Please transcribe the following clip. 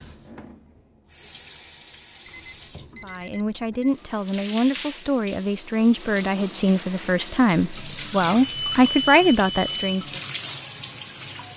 In which I didn't tell them a wonderful story of a strange bird I had seen for the first time. Well, I could write about that strange bird.